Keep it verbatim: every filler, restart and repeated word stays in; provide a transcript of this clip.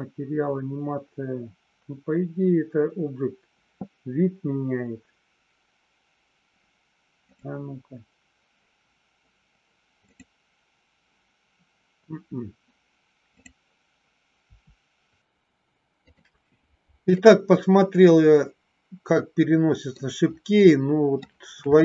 Материал, анимация. Ну, по идее, это объект вид меняет. А ну-ка. Итак, посмотрел я, как переносятся шипкей. Ну, вот свои